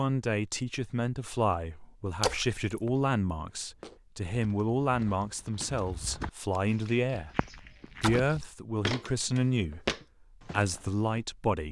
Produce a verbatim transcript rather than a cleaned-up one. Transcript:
One day teacheth men to fly will have shifted all landmarks. To him will all landmarks themselves fly into the air. The earth will he christen anew as the light body.